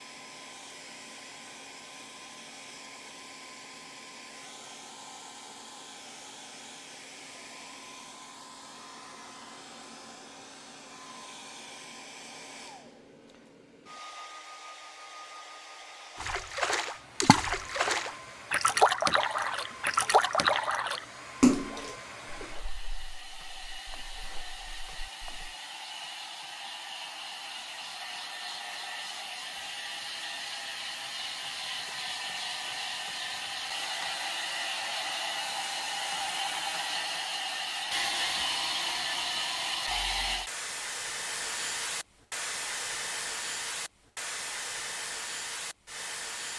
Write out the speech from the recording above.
(no speech)